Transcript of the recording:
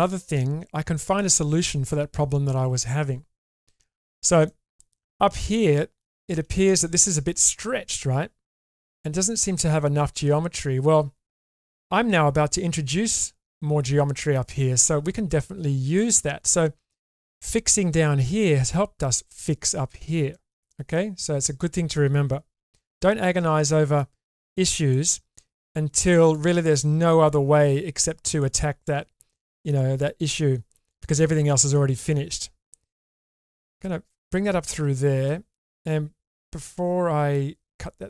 another thing, I can find a solution for that problem that I was having. So up here, it appears that this is a bit stretched, right? And doesn't seem to have enough geometry. Well, I'm now about to introduce more geometry up here, so we can definitely use that. So fixing down here has helped us fix up here. Okay, so it's a good thing to remember. Don't agonize over issues until really there's no other way except to attack that, that issue, because everything else is already finished. I'm going to bring that up through there. And before I cut that